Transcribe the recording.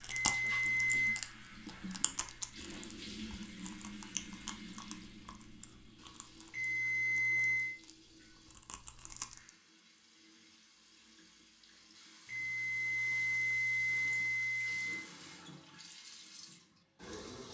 (no speech)